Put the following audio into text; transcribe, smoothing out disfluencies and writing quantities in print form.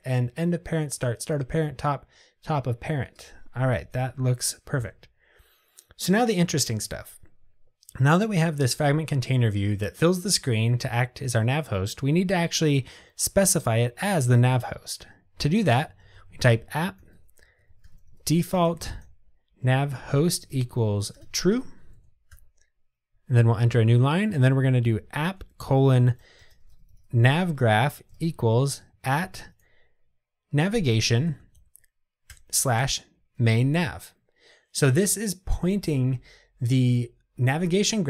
and end of parent, start of parent, top of parent. All right, that looks perfect. So now the interesting stuff. Now that we have this fragment container view that fills the screen to act as our nav host, we need to actually specify it as the nav host. To do that, we type app default nav host equals true. And then we'll enter a new line, and then we're going to do app : navgraph equals at navigation / main nav. So this is pointing the navigation graph